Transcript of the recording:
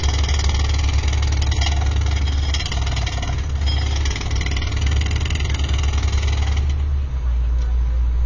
(no speech)